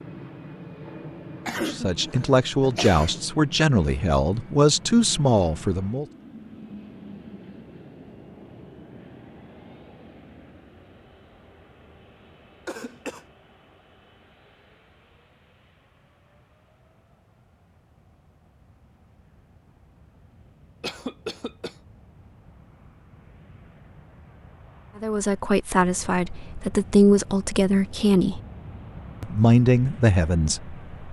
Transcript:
Such intellectual jousts were generally held was too small for the Neither was I quite satisfied that the thing was altogether canny. Minding the heavens.